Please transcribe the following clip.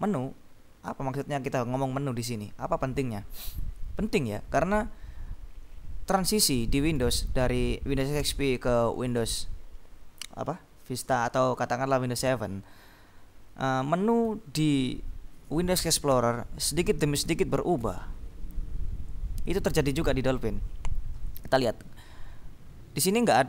Menu, apa maksudnya kita ngomong menu di sini? Apa pentingnya? Penting ya, karena transisi di Windows dari Windows XP ke Windows Vista atau katakanlah Windows 7, menu di Windows Explorer sedikit demi sedikit berubah. Itu terjadi juga di Dolphin. Kita lihat di sini nggak